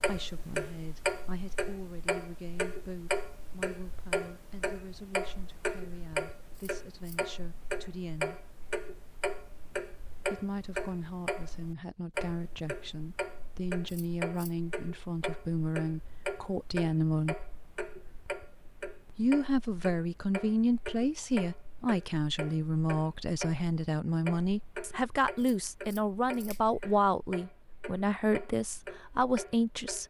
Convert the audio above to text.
I shook my head. I had already regained both my willpower and the resolution to carry out this adventure to the end. It might have gone hard with him had not Garrett Jackson, the engineer running in front of Boomerang, caught the animal. "You have a very convenient place here," I casually remarked as I handed out my money. "Have got loose and are running about wildly. When I heard this, I was anxious